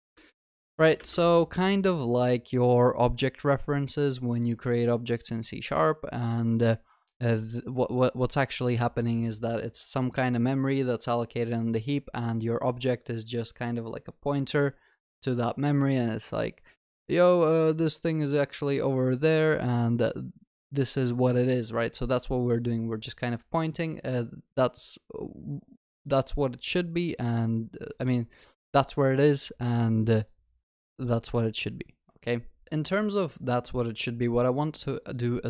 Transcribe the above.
Right, so kind of like your object references when you create objects in C#, and what's actually happening is that it's some kind of memory that's allocated in the heap, and your object is just kind of like a pointer to that memory, and it's like, yo, this thing is actually over there, and this is what it is, right? So that's what we're doing. We're just kind of pointing. That's what it should be, and I mean, that's where it is, and that's what it should be, okay? In terms of that's what it should be, what I want to do